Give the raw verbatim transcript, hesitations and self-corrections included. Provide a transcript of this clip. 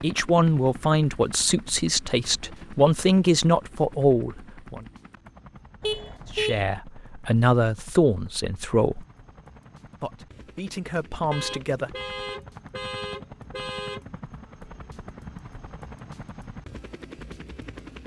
Each one will find what suits his taste. One thing is not for all. One share, another thorns enthrall. But, beating her palms together,